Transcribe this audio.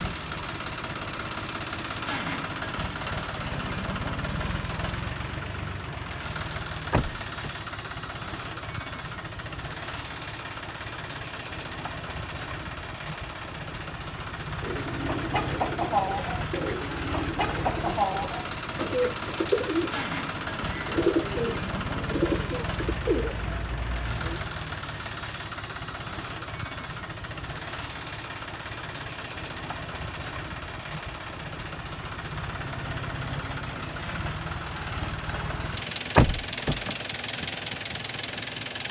(no speech)